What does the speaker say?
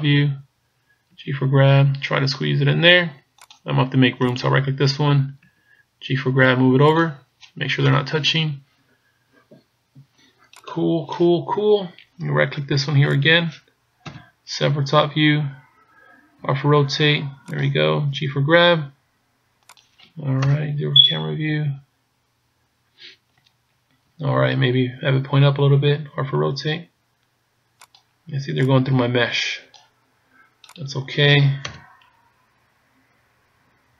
view, G for grab, try to squeeze it in there. I'm going to have to make room, so I'll right click this one, G for grab, move it over, make sure they're not touching. Cool, cool, cool. You right click this one here again, sever top view, R for rotate, there we go, G for grab. Alright, do a camera view. Alright, maybe have it point up a little bit, R for rotate. You see they're going through my mesh. That's okay.